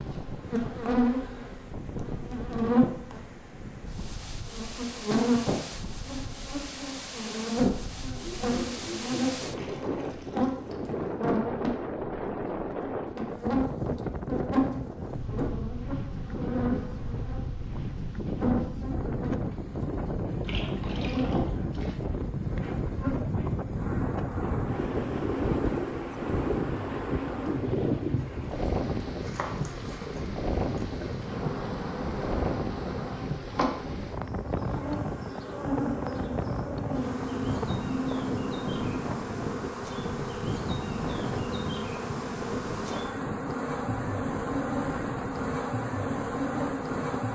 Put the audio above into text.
(no speech)